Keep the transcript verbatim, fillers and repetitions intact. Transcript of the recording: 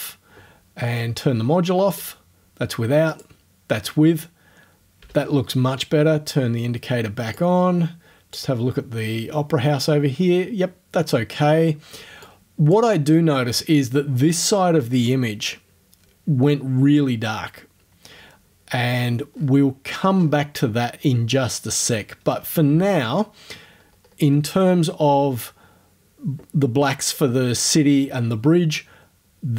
and turn the module off. That's without, that's with. That looks much better. Turn the indicator back on. Just have a look at the Opera House over here. Yep, that's okay. What I do notice is that this side of the image went really dark, and we'll come back to that in just a sec. But for now, in terms of the blacks for the city and the bridge,